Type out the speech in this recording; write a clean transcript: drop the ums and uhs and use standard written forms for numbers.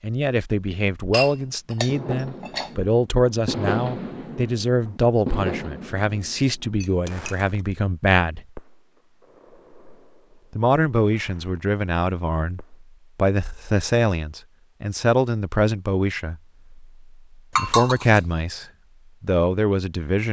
And yet if they behaved well against the Mede then, but ill towards us now, they deserve double punishment for having ceased to be good and for having become bad. The modern Boeotians were driven out of Arne by the Thessalians and settled in the present Boeotia. The former Cadmeis, though there was a division